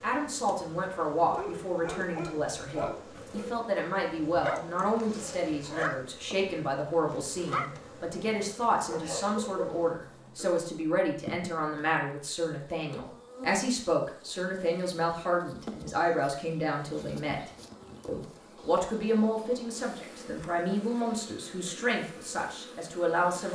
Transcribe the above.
Adam Salton went for a walk before returning to Lesser Hill. He felt that it might be well, not only to steady his nerves, shaken by the horrible scene, but to get his thoughts into some sort of order, so as to be ready to enter on the matter with Sir Nathaniel. As he spoke, Sir Nathaniel's mouth hardened, and his eyebrows came down till they met. What could be a more fitting subject than primeval monsters whose strength was such as to allow